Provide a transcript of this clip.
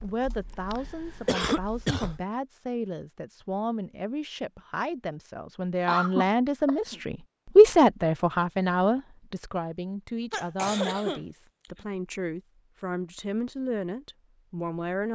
where the thousands upon thousands of bad sailors that swarm in every ship hide themselves when they are on land is a mystery. We sat there for half an hour, describing to each other our maladies. The plain truth, for I'm determined to learn it, one way or another.